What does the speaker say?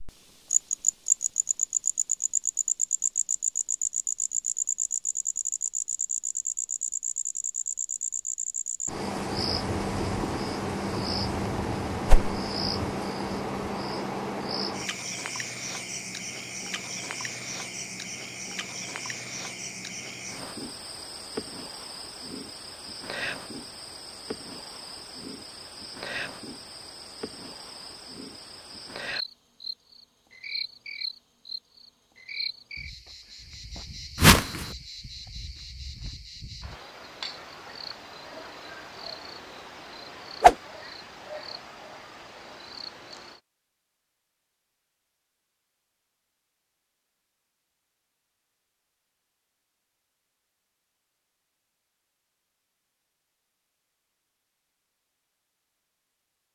(no speech)